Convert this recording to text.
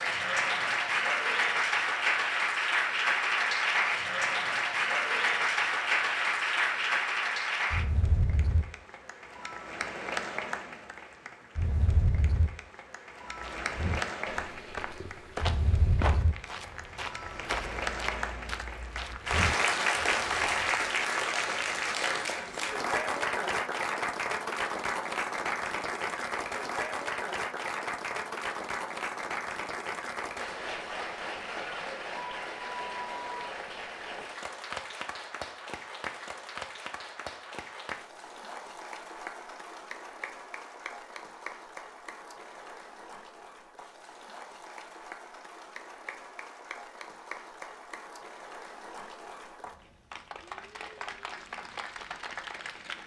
(no speech)